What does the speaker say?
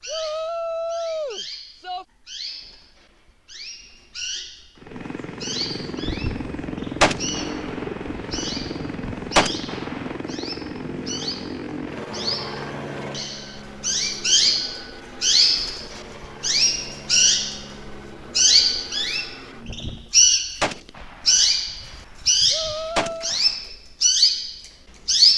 (no speech)